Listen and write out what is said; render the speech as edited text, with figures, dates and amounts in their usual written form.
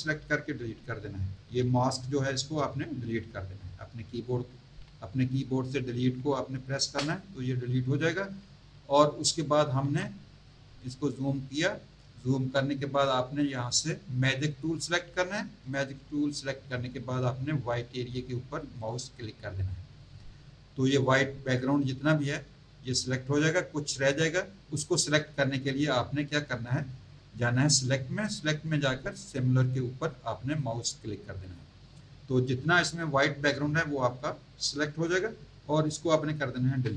Select करके delete कर देना है। ये मास्क जो है इसको आपने डिलीट कर देना है अपने कीबोर्ड से डिलीट को आपने प्रेस करना है तो ये डिलीट हो जाएगा। और उसके बाद हमने इसको जूम किया, जूम करने के बाद आपने यहाँ से मैजिक टूल सेलेक्ट करना है। मैजिक टूल सेलेक्ट करने के बाद आपने वाइट एरिया के ऊपर माउस क्लिक कर देना है तो ये वाइट बैकग्राउंड जितना भी है ये सिलेक्ट हो जाएगा, कुछ रह जाएगा। उसको सिलेक्ट करने के लिए आपने क्या करना है, जाना है सिलेक्ट में जाकर सिमिलर के ऊपर आपने माउस क्लिक कर देना है तो जितना इसमें वाइट बैकग्राउंड है वो आपका सिलेक्ट हो जाएगा और इसको आपने कर देना है डिलीट।